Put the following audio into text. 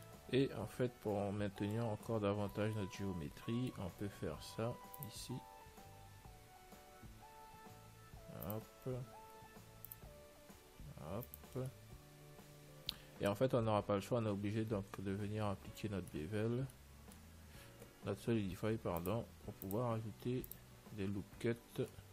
Et en fait, pour maintenir encore davantage notre géométrie, on peut faire ça ici. Hop. Hop. Et en fait, on n'aura pas le choix, on est obligé donc de venir appliquer notre bevel, notre solidify, pardon, pour pouvoir ajouter des loop cuts